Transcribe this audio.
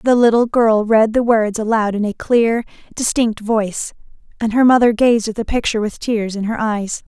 The little girl read the words aloud in a clear, distinct voice, and her mother gazed at the picture with tears in her eyes.